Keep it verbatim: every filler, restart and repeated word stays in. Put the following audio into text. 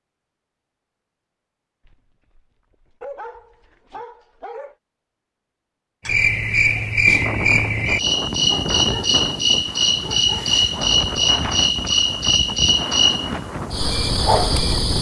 (no speech)